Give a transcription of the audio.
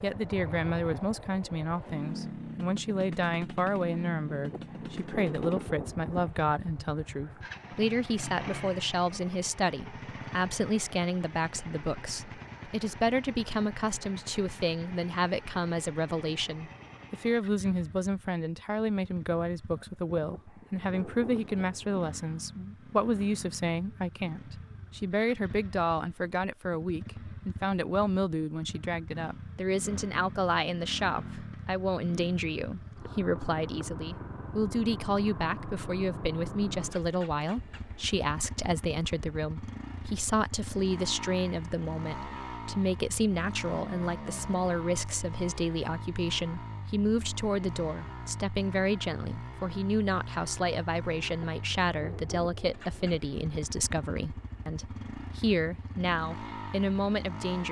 Yet the dear grandmother was most kind to me in all things, and when she lay dying far away in Nuremberg, she prayed that little Fritz might love God and tell the truth. Later he sat before the shelves in his study, absently scanning the backs of the books. It is better to become accustomed to a thing than have it come as a revelation. The fear of losing his bosom friend entirely made him go at his books with a will, and having proved that he could master the lessons, what was the use of saying, "I can't"? She buried her big doll and forgot it for a week, and found it well mildewed when she dragged it up. "There isn't an alkali in the shop. I won't endanger you," he replied easily. "Will Duty call you back before you have been with me just a little while?" she asked as they entered the room. He sought to flee the strain of the moment, to make it seem natural and like the smaller risks of his daily occupation. He moved toward the door, stepping very gently, for he knew not how slight a vibration might shatter the delicate affinity in his discovery. And here, now, in a moment of danger,